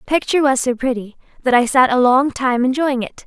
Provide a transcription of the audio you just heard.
Picture was so pretty that I sat a long time enjoying it.